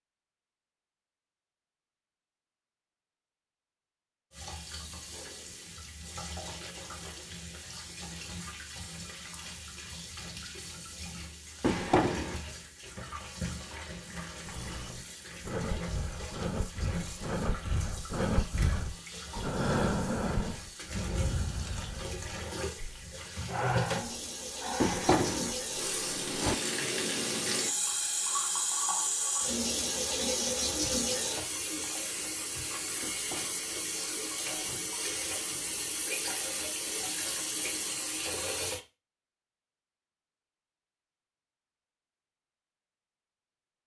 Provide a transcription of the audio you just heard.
(no speech)